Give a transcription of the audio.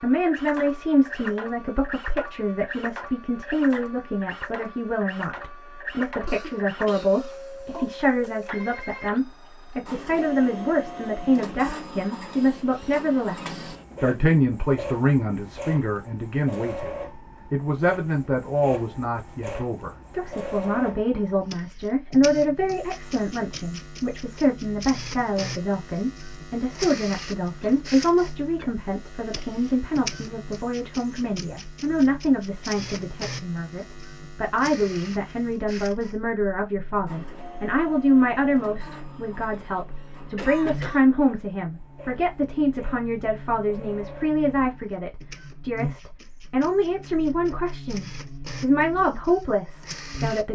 A man's memory seems to me like a book of pictures that he must be continually looking at whether he will or not. And if the pictures are horrible, if he shudders as he looks at them, if the sight of them is worse than the pain of death to him, he must look nevertheless. D'Artagnan placed a ring on his finger and again waited. It was evident that all was not yet over. Joseph Wilmot obeyed his old master, and ordered a very excellent luncheon, which was served in the best style at the Dolphin, and a sojourn at the Dolphin is almost a recompense for the pains and penalties of the voyage home from India. I know nothing of the science of detection, Margaret, but I believe that Henry Dunbar was the murderer of your father, and I will do my uttermost, with God's help, to bring this crime home to him. Forget the taint upon your dead father's name as freely as I forget it, dearest, and only answer me one question. Is my love hopeless, now that the